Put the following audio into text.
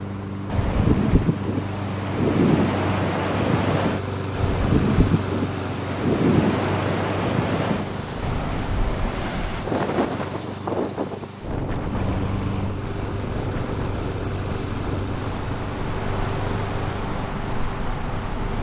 (no speech)